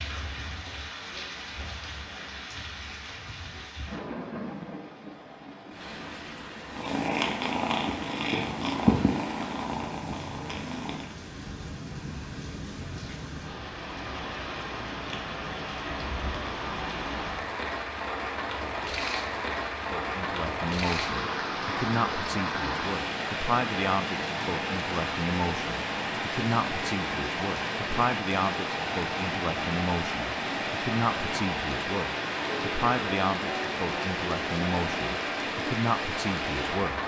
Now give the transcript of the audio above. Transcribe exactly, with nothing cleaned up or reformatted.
Intellect and emotion. He could not proceed to his work, deprived of the objects of both intellect and emotion. He could not proceed to his work, deprived of the objects of both intellect and emotion. He could not proceed to his work, deprived of the objects of both intellect and emotion. He could not proceed to his work,